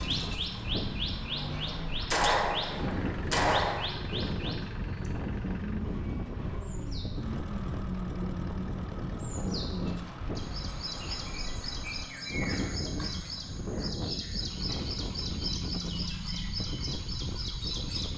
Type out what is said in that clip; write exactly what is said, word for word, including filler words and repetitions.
(no speech)